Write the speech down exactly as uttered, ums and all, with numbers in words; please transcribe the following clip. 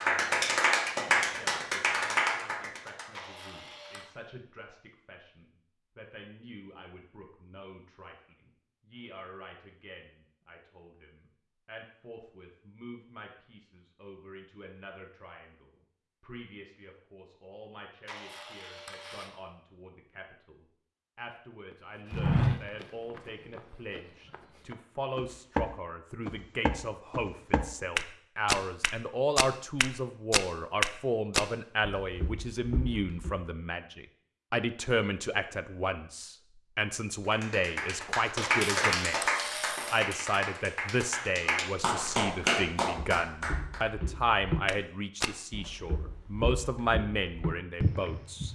in such a drastic fashion that I knew I would brook no trifling. "Ye are right again," I told him, and forthwith moved my pieces over into another triangle. Previously, of course, all my charioteers had gone on toward the capital. Afterwards, I learned they had all taken a pledge to follow Strokar through the gates of Hoth itself. Ours and all our tools of war are formed of an alloy which is immune from the magic. I determined to act at once, and since one day is quite as good as the next, I decided that this day was to see the thing begun. By the time I had reached the seashore, most of my men were in their boats.